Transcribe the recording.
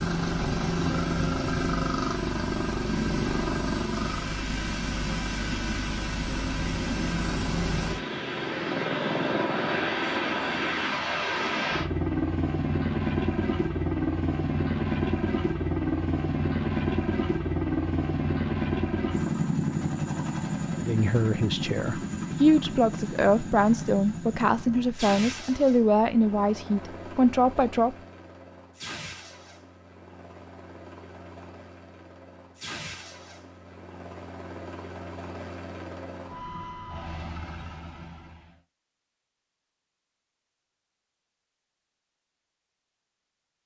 Her his chair. Huge blocks of earth brown stone were cast into the furnace until they were in a white heat, when drop by drop